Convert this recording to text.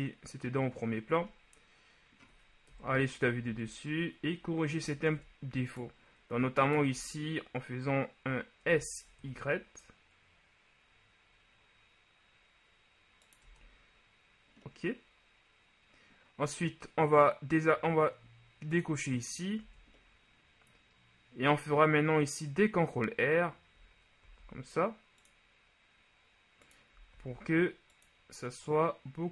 C'était dans mon premier plan. Allez sur la vidéo dessus et corriger certains défauts. Donc, notamment ici en faisant un SY. Ok. Ensuite, on va décocher ici. Et on fera maintenant ici des CTRL-R. Comme ça. Pour que ça soit beaucoup